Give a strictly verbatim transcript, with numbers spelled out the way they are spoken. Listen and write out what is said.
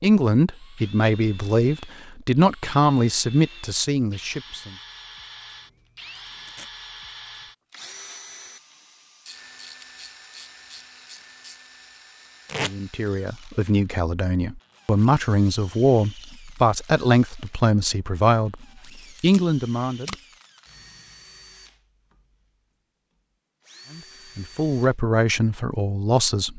England, it may be believed, did not calmly submit to seeing the ships and the interior of New Caledonia. There were mutterings of war, but at length diplomacy prevailed. England demanded and full reparation for all losses.